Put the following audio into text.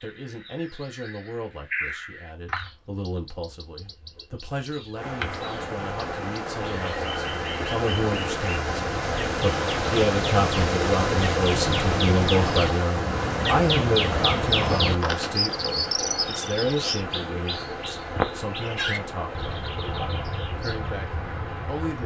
There isn't any pleasure in the world like this," she added, a little impulsively. "The pleasure of letting your thoughts run out and meet someone else's, someone who understands." "But," he added confidently, dropping his voice and taking them both by the arm, "I have no cocktail rum in my stateroom. It's there in the shaker waiting for us. Something I can't talk about." Turning back, "Only